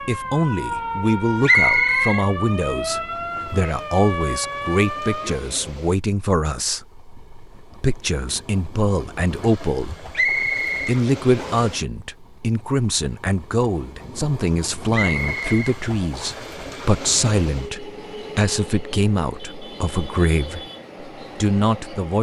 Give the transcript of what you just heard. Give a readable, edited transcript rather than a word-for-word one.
If only we will look out from our windows, there are always great pictures waiting for us. Pictures in pearl and opal, in liquid argent, in crimson and gold. Something is flying through the trees, but silent, as if it came out of a grave. Do not the voice